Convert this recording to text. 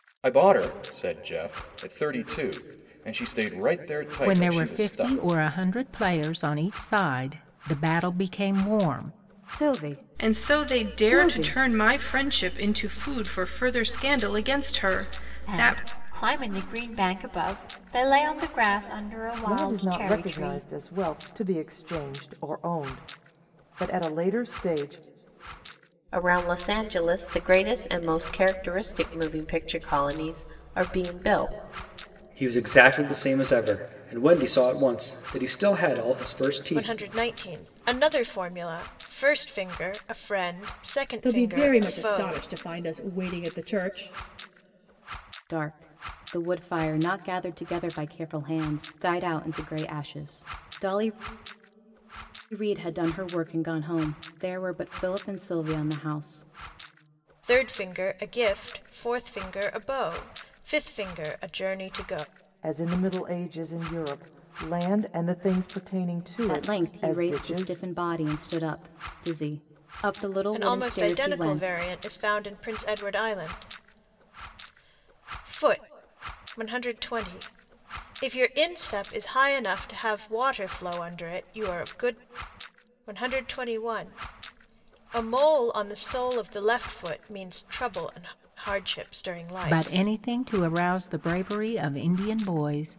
"I bought her," said Jeff, "at 32, and she stayed right there tight when there were 50 or 100 players on each side. The battle became warm. Sylvie. And so they dared to turn my friendship into food for further scandal against her. And climbing the green bank above, they lay on the grass under a wild cherry tree. Land is not recognized as wealth to be exchanged or owned, but at a later stage. Around Los Angeles, the greatest and most characteristic moving picture colonies are being built. He was exactly the same as ever, and Wendy saw at once that he still had all his first teeth. 119. Another formula. First finger, a friend. Second finger, a foe. They'll be very much astonished to find us waiting at the church. Dark. The wood fire, not gathered together by careful hands, died out into gray ashes. Dolly Reed had done her work and gone home. There were but Philip and Sylvia in the house. Third finger, a gift. Fourth finger, a bow. Fifth finger, a journey to go. As in the Middle Ages in Europe, land and the things pertaining to it. At length he raised his stiffened body and stood up, dizzy. Up the little wooden stairs he went. An almost identical variant is found in Prince Edward Island. Foot, 120. If your instep is high enough to have water flow under it, you are of good. 121. A mole on the sole of the left foot means trouble and hardships during life. But anything to arouse the bravery of Indian boys